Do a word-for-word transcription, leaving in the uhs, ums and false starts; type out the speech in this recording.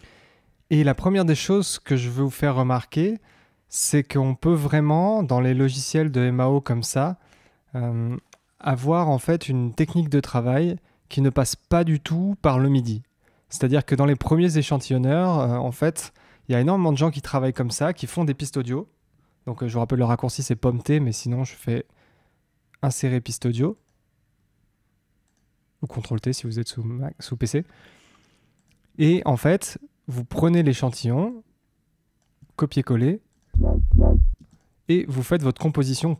Et la première des choses que je veux vous faire remarquer, c'est qu'on peut vraiment, dans les logiciels de M A O comme ça, euh, avoir en fait une technique de travail qui ne passe pas du tout par le MIDI. C'est-à-dire que dans les premiers échantillonneurs, euh, en fait, il y a énormément de gens qui travaillent comme ça, qui font des pistes audio. Donc euh, je vous rappelle, le raccourci c'est pomme T, mais sinon je fais insérer piste audio. Ou contrôle T si vous êtes sous, Mac, sous P C. Et en fait, vous prenez l'échantillon, copier-coller, et vous faites votre composition